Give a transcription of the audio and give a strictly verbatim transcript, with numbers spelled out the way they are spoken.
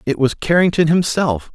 It was Carrington himself,